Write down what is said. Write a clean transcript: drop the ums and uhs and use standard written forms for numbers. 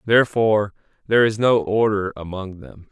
Therefore, there is no order among them.